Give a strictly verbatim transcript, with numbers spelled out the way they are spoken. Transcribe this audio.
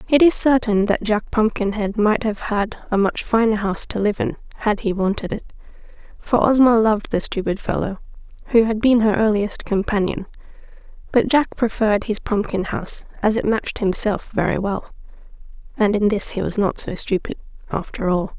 It is certain that Jack Pumpkinhead might have had a much finer house to live in, had he wanted it, for Ozma loved the stupid fellow, who had been her earliest companion, but Jack preferred his pumpkin house, as it matched himself very well, and in this he was not so stupid, after all.